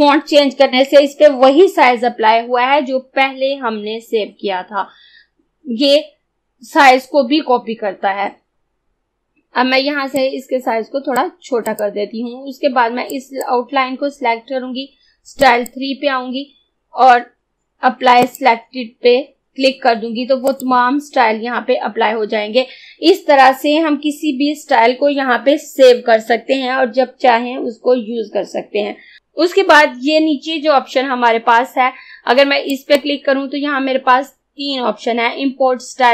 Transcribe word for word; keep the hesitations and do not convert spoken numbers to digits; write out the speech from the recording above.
Font change करने से इस पे वही साइज अप्लाई हुआ है जो पहले हमने सेव किया था, ये साइज को भी कॉपी करता है। अब मैं यहाँ से इसके साइज को थोड़ा छोटा कर देती हूँ। उसके बाद मैं इस आउटलाइन को सिलेक्ट करूंगी, स्टाइल थ्री पे आऊंगी और अप्लाई सिलेक्टेड पे क्लिक कर दूंगी तो वो तमाम स्टाइल यहाँ पे अप्लाई हो जाएंगे। इस तरह से हम किसी भी स्टाइल को यहाँ पे सेव कर सकते हैं और जब चाहें उसको यूज कर सकते हैं। उसके बाद ये नीचे जो ऑप्शन हमारे पास है, अगर मैं इस पे क्लिक करूं तो यहाँ मेरे पास तीन ऑप्शन है, इंपोर्ट स्टाइल